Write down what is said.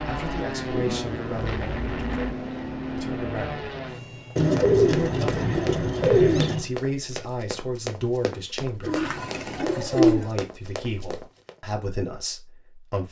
After the excavation, your brother turned around. As he raised his eyes towards the door of his chamber, he saw a light through the keyhole. Have within us.